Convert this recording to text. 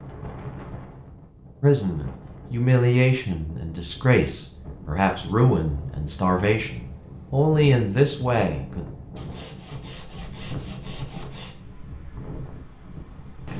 Imprisonment, humiliation, and disgrace, perhaps ruin and starvation. Only in this way could